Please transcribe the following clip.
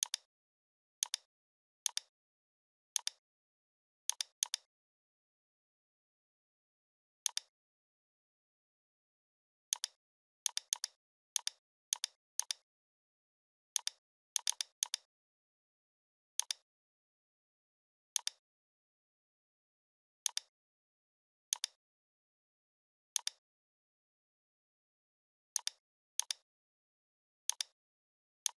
(no speech)